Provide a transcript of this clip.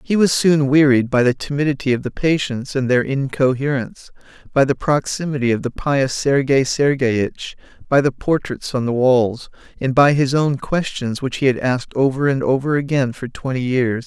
He was soon wearied by the timidity of the patients and their incoherence, by the proximity of the pious Sergei Sergeyitch, by the portraits on the walls, and by his own questions which he had asked over and over again for 20 years.